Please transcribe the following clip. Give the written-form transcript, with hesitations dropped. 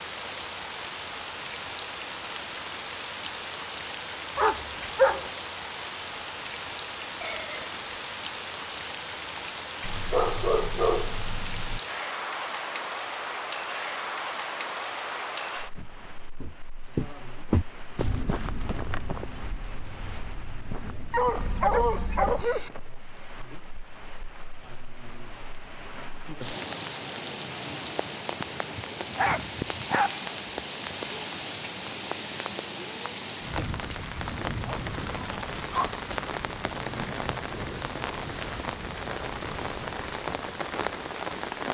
(no speech)